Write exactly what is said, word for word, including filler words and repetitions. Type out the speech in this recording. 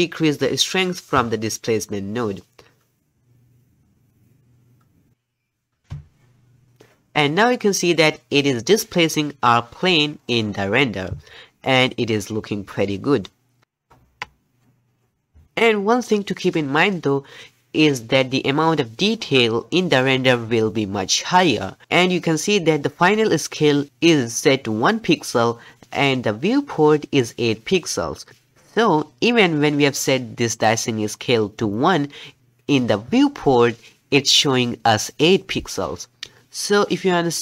decrease the strength from the displacement node. And now you can see that it is displacing our plane in the render, and it is looking pretty good. And one thing to keep in mind though is that the amount of detail in the render will be much higher, and you can see that the final scale is set to one pixel and the viewport is eight pixels. So even when we have set this density scale to one, in the viewport it's showing us eight pixels. So if you understand